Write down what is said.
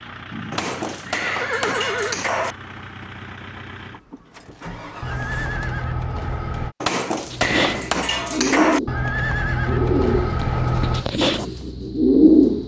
(no speech)